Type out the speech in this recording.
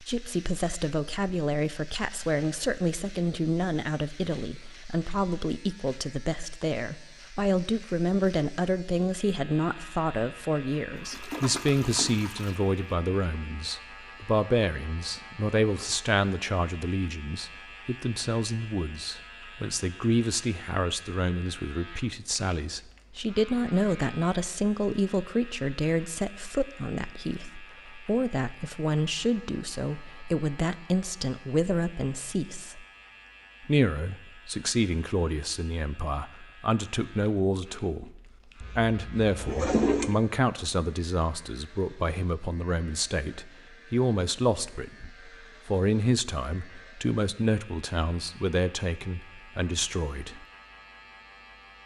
Gypsy possessed a vocabulary for cat swearing certainly second to none out of Italy, and probably equal to the best there, while Duke remembered and uttered things he had not thought of for years. This being perceived and avoided by the Romans, the barbarians, not able to stand the charge of the legions, hid themselves in the woods, whence they grievously harassed the Romans with repeated sallies. She did not know that not a single evil creature dared set foot on that heath, or that, if one should do so, it would that instant wither up and cease. Nero, succeeding Claudius in the empire, undertook no wars at all, and, therefore, among countless other disasters brought by him upon the Roman state, he almost lost Britain, for in his time 2 most notable towns were there taken and destroyed.